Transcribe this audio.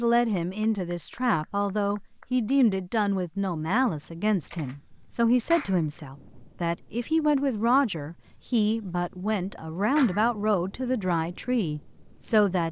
led him into this trap, although he deemed it done with no malice against him. So he said to himself that if he went with Roger he but went a roundabout road to the Dry Tree, so that